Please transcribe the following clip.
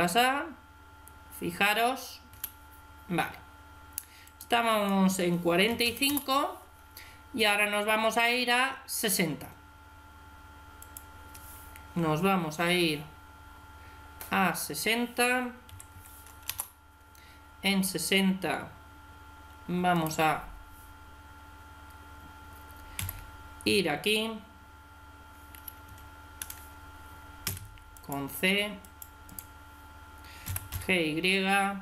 Pasa, fijaros, vale, estamos en 45 y ahora nos vamos a ir a 60. Nos vamos a ir a 60. En 60 vamos a ir aquí con C, GY,